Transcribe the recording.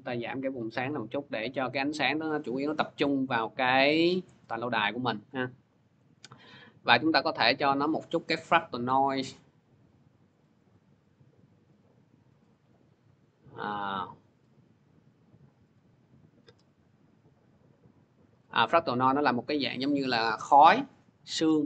Ta giảm cái vùng sáng một chút để cho cái ánh sáng đó nó chủ yếu nó tập trung vào cái toàn lâu đài của mình ha. Và chúng ta có thể cho nó một chút cái fractal noise. Fractal noise nó là một cái dạng giống như là khói, sương